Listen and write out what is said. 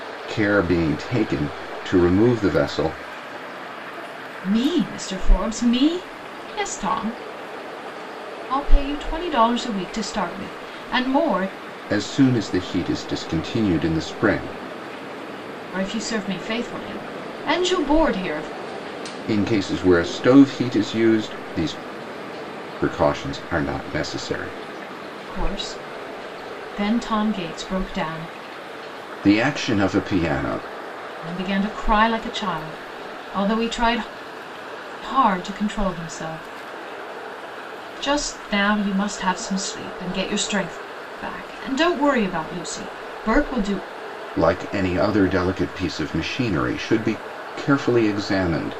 care being taken to remove the vessel. Me, Mr. Forbes, me? Yes, Tom. I'll pay you $20 a week to start with, and more as soon as the heat is discontinued in the spring. Or if you serve me faithfully. And you'll board here. In cases where a stove heat is used, these precautions are not necessary. Of course. Then Tom Gates broke down. The action of a piano. And began to cry like a child, although he tried hard to control himself. Just now you must have some sleep and get your strength back. And don't worry about Lucy. Burke will do. Like any other delicate piece of machinery, should be carefully examined